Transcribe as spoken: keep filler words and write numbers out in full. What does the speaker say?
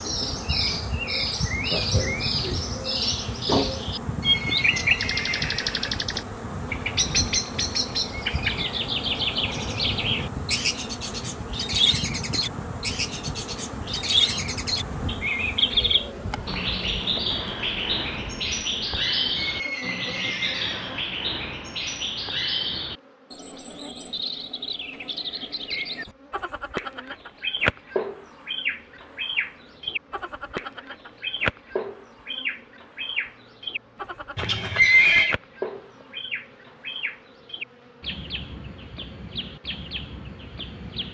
(no speech)